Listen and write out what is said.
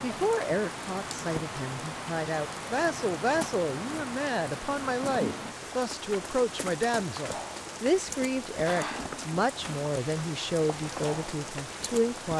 Before Eric caught sight of him, he cried out, "Vassal, vassal, you are mad, upon my life, thus to approach my damsel." This grieved Eric much more than he showed before the people to inquire